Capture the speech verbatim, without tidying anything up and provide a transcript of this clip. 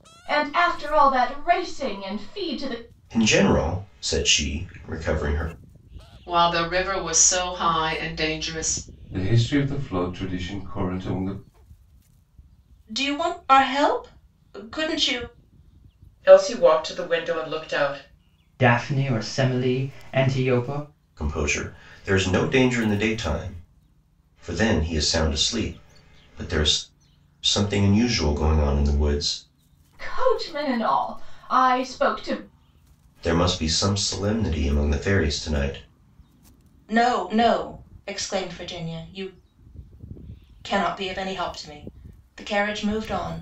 And after all that racing and feed to the... In general, said she, recovering her... While the river was so high and dangerous. The history of the flood tradition current among the... Do you want our help? Couldn't you... Elsie walked to the window and looked out. Daphne or Semele, Antiopa? Composure. There is no danger in the daytime, for then he is sound asleep. But there's something unusual going on in the woods. Coachman and all. I spoke to... There must be some solemnity among the fairies tonight. No, no, exclaimed Virginia. You cannot be of any help to me. The carriage moved on.